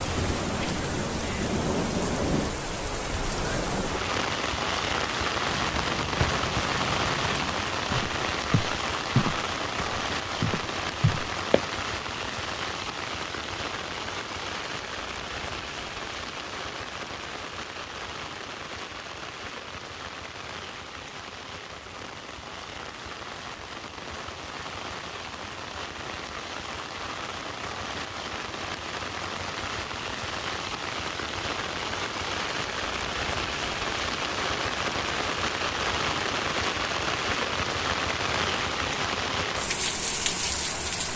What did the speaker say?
(no speech)